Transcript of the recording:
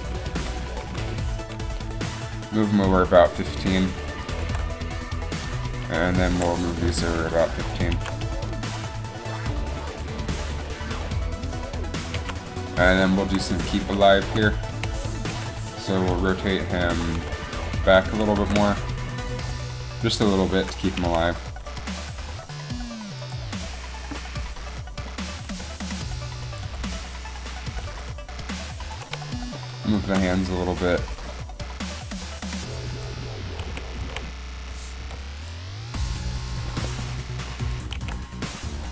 Move them over about 15. And then we'll move these over about 15. And then we'll do some keep alive here. So we'll rotate him back a little bit more. Just a little bit to keep him alive. Move the hands a little bit.